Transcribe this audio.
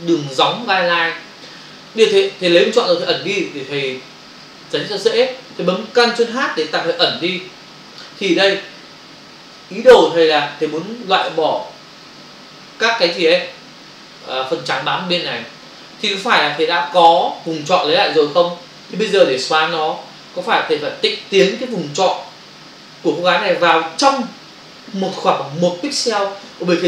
đường gióng guideline. Như thế thầy lấy chọn rồi thầy ẩn đi để thầy giải thích cho dễ. Thầy bấm Ctrl H để tạm thời ẩn đi. Thì đây ý đồ thầy là thầy muốn loại bỏ các cái gì ấy, phần trắng bám bên này. Thì có phải là thầy đã có vùng chọn lấy lại rồi không? Thì bây giờ để xóa nó, có phải thầy phải tịnh tiến cái vùng chọn của cô gái này vào trong một khoảng 1 pixel? Bởi vì